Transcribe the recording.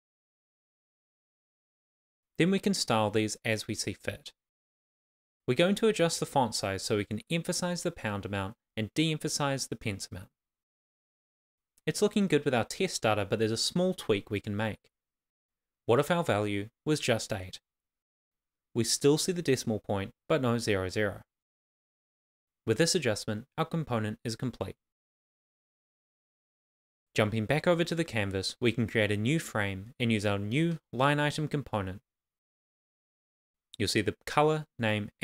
Then we can style these as we see fit. We're going to adjust the font size so we can emphasize the pound amount and de-emphasize the pence amount. It's looking good with our test data, but there's a small tweak we can make. What if our value was just 8? We still see the decimal point, but no 00. With this adjustment, our component is complete. Jumping back over to the canvas, we can create a new frame and use our new line item component. You'll see the color, name,